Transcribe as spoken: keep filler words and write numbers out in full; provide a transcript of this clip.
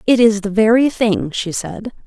"It is the very thing," she said.